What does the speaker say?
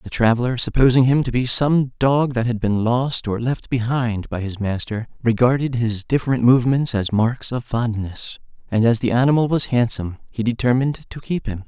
The traveler, supposing him to be some dog that had been lost or left behind by his master, regarded his different movements as marks of fondness, and as the animal was handsome, he determined to keep him.